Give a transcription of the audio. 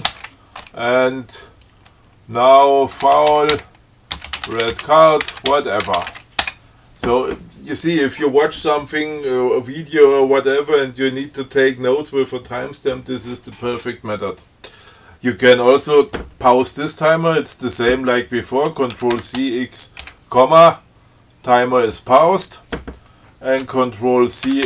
and now foul, red card, whatever. So you see, if you watch something, a video or whatever, and you need to take notes with a timestamp, this is the perfect method. You can also pause this timer. It's the same like before. Control C, X, comma, timer is paused, and Control C